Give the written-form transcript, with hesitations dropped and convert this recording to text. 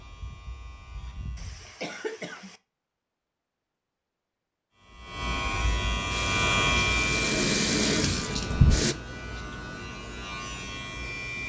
(no speech)